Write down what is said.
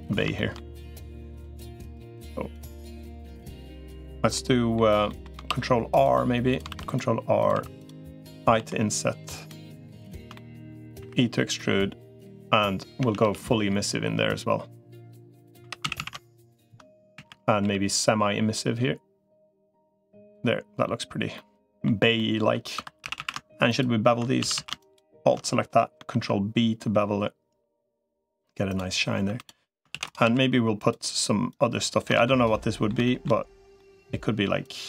be here. Oh. Let's do Control R maybe. Control R, I to inset, E to extrude, and we'll go fully emissive in there as well. And maybe semi-emissive here. There, that looks pretty bay-like. And should we bevel these? Alt select that, Control B to bevel it. Get a nice shine there. And maybe we'll put some other stuff here. I don't know what this would be, but it could be like